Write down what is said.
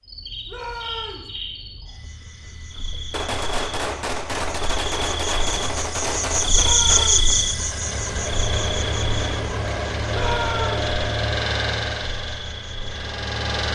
(no speech)